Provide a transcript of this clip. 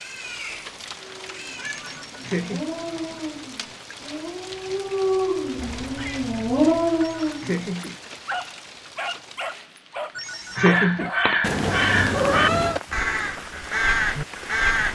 (no speech)